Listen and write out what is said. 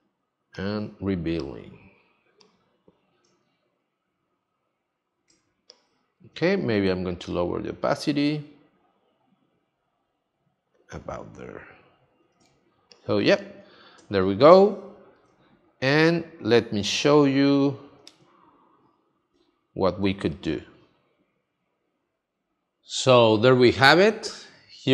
and rebuilding. Okay, maybe I'm going to lower the opacity about there. So yep, there we go. And let me show you what we could do. So there we have it.